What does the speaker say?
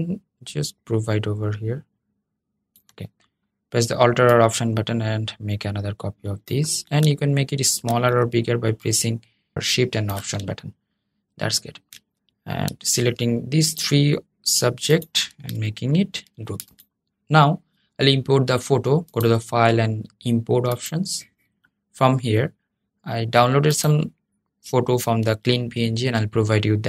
just provide over here. Okay, press the Alt or Option button and make another copy of this, and you can make it smaller or bigger by pressing Shift and Option button. That's good. And selecting these 3 subject and making it group. Now I'll import the photo. Go to the file and import options. From here I downloaded some photo from the clean PNG, and I'll provide you that.